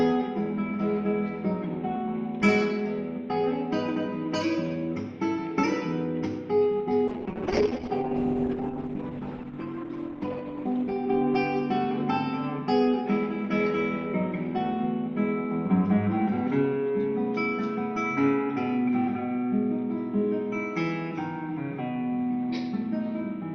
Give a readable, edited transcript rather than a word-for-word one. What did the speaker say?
(no speech)